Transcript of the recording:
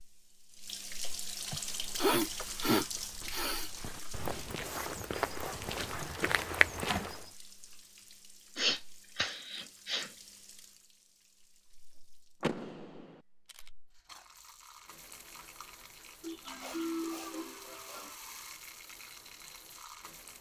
(no speech)